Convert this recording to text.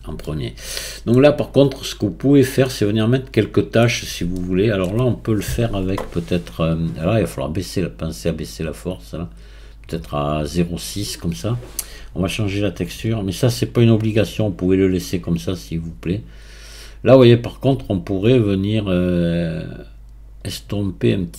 en premier. Donc là par contre ce que vous pouvez faire c'est venir mettre quelques tâches si vous voulez. Alors là on peut le faire avec peut-être là il va falloir penser à baisser la force, peut-être à 0,6 comme ça. On va changer la texture, mais ça c'est pas une obligation, vous pouvez le laisser comme ça s'il vous plaît. Là vous voyez par contre on pourrait venir estomper un